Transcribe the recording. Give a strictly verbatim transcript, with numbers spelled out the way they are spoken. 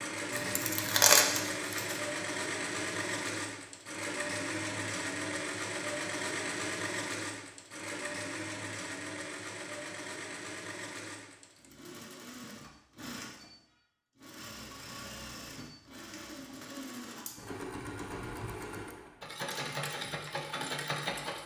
(no speech)